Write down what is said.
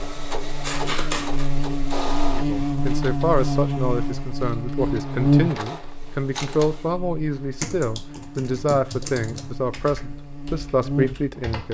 Well, insofar as such knowledge is concerned with what is contingent, can be controlled far more easily still than desire for things that are present. Just thus briefly to indicate